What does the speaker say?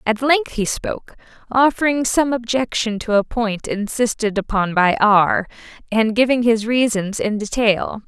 At length he spoke, offering some objection to a point insisted upon by R, and giving his reasons in detail.